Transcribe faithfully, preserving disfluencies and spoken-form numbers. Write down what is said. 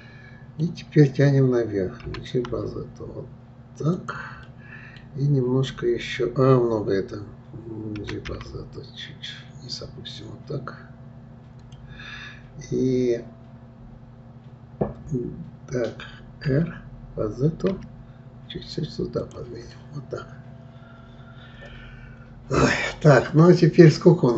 И теперь тянем наверх. Включи базу. Это вот так. И немножко еще... А, много это. G-база. Это чуть вниз опустим. Вот так. И... Так. R. Базету. Чуть-чуть сюда подвинем. Вот так. Ой, так, ну а теперь сколько он?